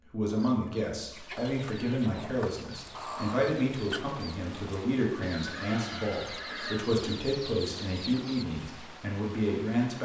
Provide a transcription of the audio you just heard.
who was among the guests, having forgiven my carelessness, invited me to accompany him to the Liederkranz dance ball, which was to take place in a few evenings, and would be a grand spectacle.